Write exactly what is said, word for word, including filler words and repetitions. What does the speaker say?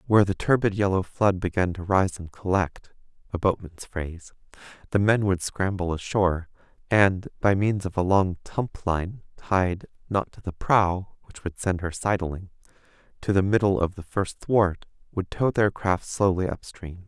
Where the turbid yellow flood began to rise and collect, a boatman's phrase, the men would scramble ashore, and, by means of a long tump line tied, not to the prow, which would send her sidling, to the middle of the first thwart, would tow their craft slowly upstream.